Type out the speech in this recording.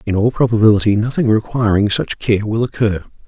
In all probability, nothing requiring such care will occur.